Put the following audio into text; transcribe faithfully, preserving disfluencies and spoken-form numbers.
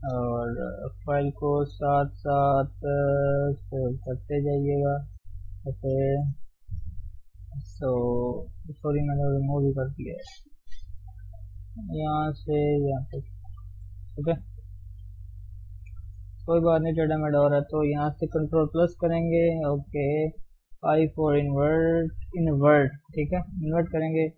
और फाइल को साथ साथ सेव करते जाइएगा। ओके सो सॉरी मैंने रिमूव भी कर दिया है यहाँ से यहाँ तक। ओके कोई बात नहीं, टेढ़ा मेढ़ा हो रहा है तो यहाँ से कंट्रोल प्लस करेंगे। Okay I for invert invert ठीक है, इन्वर्ट करेंगे